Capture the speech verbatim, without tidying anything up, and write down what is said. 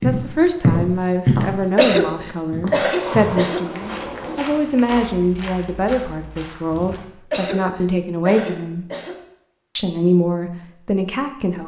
That's the first time I've ever known him off colour," said Miss Dore. "I've always imagined he had the better part of this world that cannot be taken away from him any more than a cat can help."